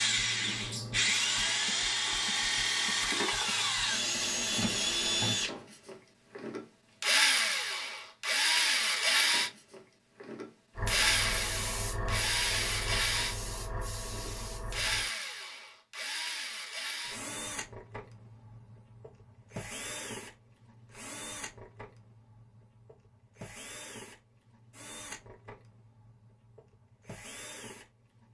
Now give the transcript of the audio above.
(no speech)